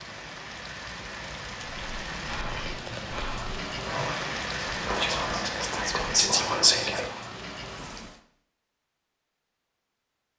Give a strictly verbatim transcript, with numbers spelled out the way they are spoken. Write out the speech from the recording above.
(no speech)